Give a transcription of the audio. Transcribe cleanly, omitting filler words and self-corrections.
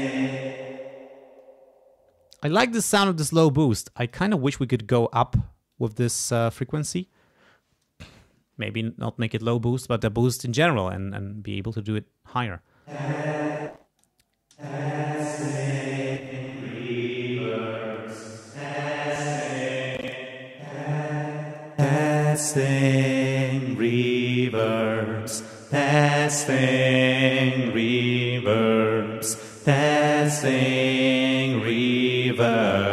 I like the sound of this low boost. I kind of wish we could go up with this frequency. Maybe not make it low boost, but the boost in general, and be able to do it higher. Testing reverbs, testing reverbs, testing reverbs.